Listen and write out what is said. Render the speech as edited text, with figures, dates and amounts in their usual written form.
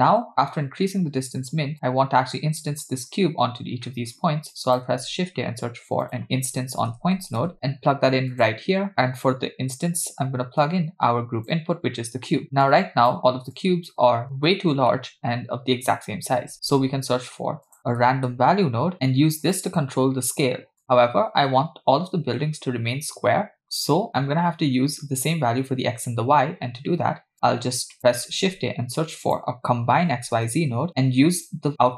Now, after increasing the distance min, I want to actually instance this cube onto each of these points. So I'll press Shift here and search for an instance on points node and plug that in right here. And for the instance, I'm going to plug in our group input, which is the cube. Now, right now, all of the cubes are way too large and of the exact same size. So we can search for a random value node and use this to control the scale. However, I want all of the buildings to remain square. So I'm going to have to use the same value for the X and the Y. And to do that, I'll just press Shift A and search for a combine XYZ node and use the output